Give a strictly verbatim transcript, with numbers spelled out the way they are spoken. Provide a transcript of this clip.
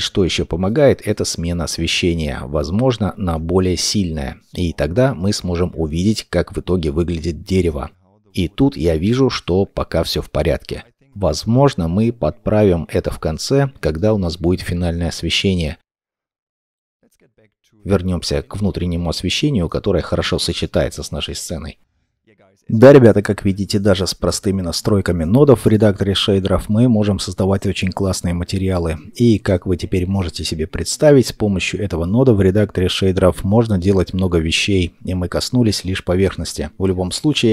Что еще помогает, это смена освещения, возможно, на более сильное. И тогда мы сможем увидеть, как в итоге выглядит дерево. И тут я вижу, что пока все в порядке. Возможно, мы подправим это в конце, когда у нас будет финальное освещение. Вернемся к внутреннему освещению, которое хорошо сочетается с нашей сценой. Да, ребята, как видите, даже с простыми настройками нодов в редакторе шейдеров мы можем создавать очень классные материалы. И как вы теперь можете себе представить, с помощью этого нода в редакторе шейдеров можно делать много вещей, и мы коснулись лишь поверхности. В любом случае,